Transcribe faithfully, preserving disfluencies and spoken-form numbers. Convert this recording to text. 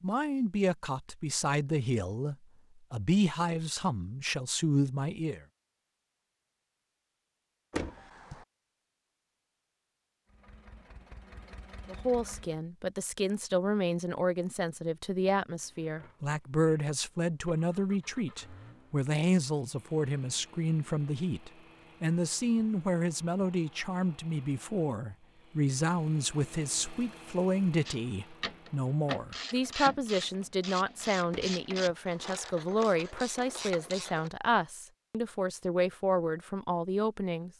Mine be a cot beside the hill, a beehive's hum shall soothe my ear. The whole skin, but the skin still remains an organ sensitive to the atmosphere. Blackbird has fled to another retreat, where the hazels afford him a screen from the heat, and the scene where his melody charmed me before resounds with his sweet-flowing ditty no more. These propositions did not sound in the ear of Francesco Valori precisely as they sound to us, to force their way forward from all the openings.